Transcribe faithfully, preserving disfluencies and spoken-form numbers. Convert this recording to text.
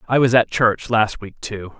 I was at church last week too.